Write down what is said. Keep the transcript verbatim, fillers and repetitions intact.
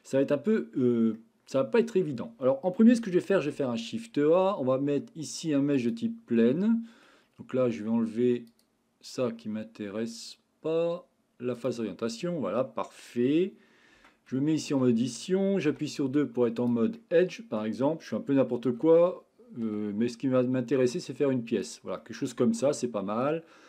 ça va être un peu... Euh, ça va pas être évident. Alors, en premier, ce que je vais faire, je vais faire un Shift A. On va mettre ici un mesh de type plane. Donc là, je vais enlever ça qui ne m'intéresse pas. La phase d'orientation, voilà, parfait. Je me mets ici en mode édition. J'appuie sur deux pour être en mode Edge, par exemple. Je fais un peu n'importe quoi. Euh, mais ce qui va m'intéresser, c'est faire une pièce. Voilà, quelque chose comme ça, c'est pas mal.